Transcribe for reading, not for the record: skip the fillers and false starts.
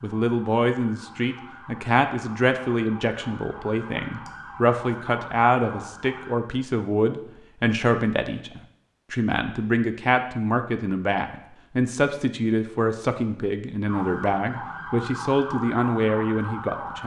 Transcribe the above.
With little boys in the street, a cat is a dreadfully objectionable plaything, roughly cut out of a stick or piece of wood and sharpened at each entry man to bring a cat to market in a bag, and substituted for a sucking pig in another bag, which he sold to the unwary when he got the chance.